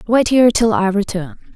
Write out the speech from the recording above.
Wait here till I return.